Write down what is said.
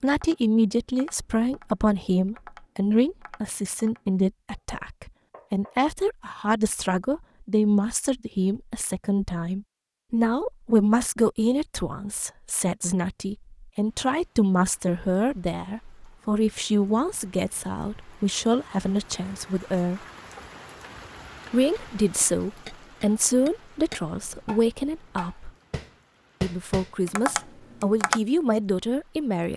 Natty immediately sprang upon him and Ring assisted in the attack, and after a hard struggle, they mastered him a second time. "Now we must go in at once," said Snati, "and try to master her there, for if she once gets out, we shall have no chance with her." Ring did so, and soon the trolls wakened up. "Before Christmas, I will give you my daughter in marriage,"